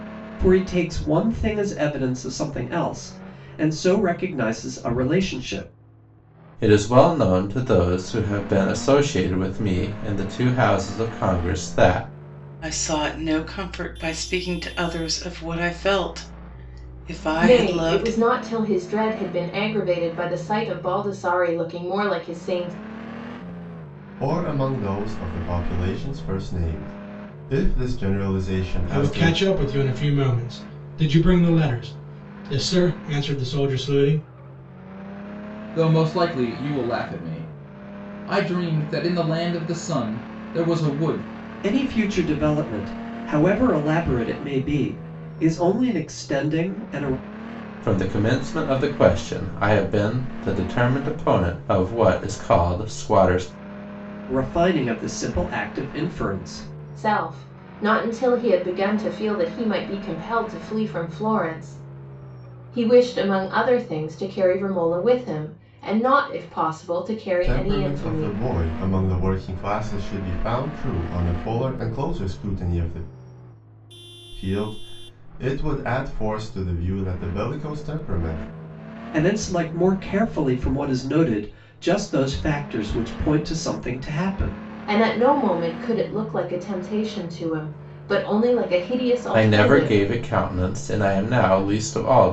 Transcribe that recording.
For he takes one thing as evidence of something else, and so recognizes a relationship. It is well known to those who have been associated with me in the 2 houses of Congress that I sought no comfort by speaking to others of what I felt. If I had loved... It was not till his dread had been aggravated by the sight of Baldassare looking more like his saint, or among those of the populations first named. If this generalization... I will catch up with you in a few moments. Did you bring the letters? Yes, sir, answered the soldier, saluting. Though most likely you will laugh at me. I dreamed that in the land of the sun there was a wood. Any future development, however elaborate it may be, is only an extending and a... From the commencement of the question, I have been the determined opponent of what is called squatter's refining of the simple act of inference. Self, not until he had begun to feel that he might be compelled to flee from Florence. He wished, among other things, to carry Romola with him, and not, if possible, to carry any infamy. Of the boy among the working classes should be found true on a fuller and closer scrutiny of the field. It would add force to the view that the bellicose temperament, and then select more carefully from what is noted just those factors which point to something to happen. And at no moment could it look like a temptation to him, but only like a hideous alternative. I never gave it countenance, and I am now, least of all,